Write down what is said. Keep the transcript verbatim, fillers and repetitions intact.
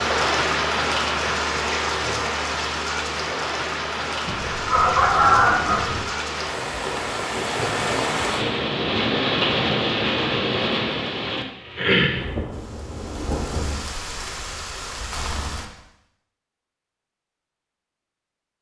(no speech)